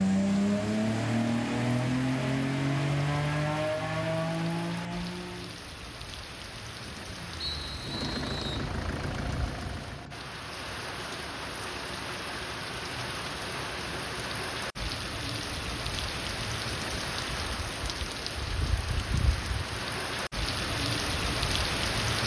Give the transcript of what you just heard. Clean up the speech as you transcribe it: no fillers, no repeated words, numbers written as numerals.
(no speech)